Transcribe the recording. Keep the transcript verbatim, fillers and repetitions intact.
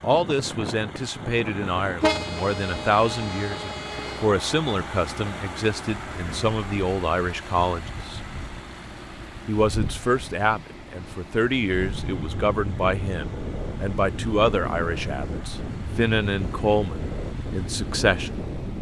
All this was anticipated in Ireland more than a thousand years ago, for a similar custom existed in some of the old Irish colleges. He was its first abbot, and for thirty years it was governed by him and by two other Irish abbots, Finan and Colman, in succession.